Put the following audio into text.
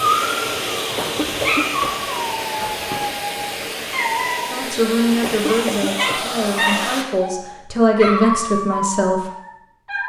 Thoughts are running after birds and apples till I get vexed with myself.